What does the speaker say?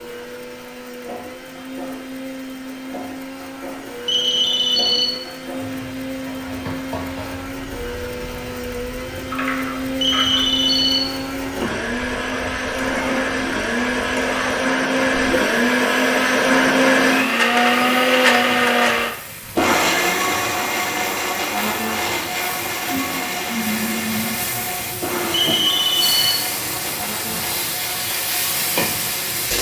(no speech)